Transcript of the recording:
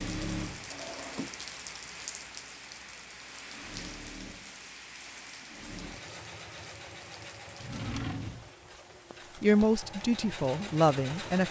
Your most dutiful, loving, and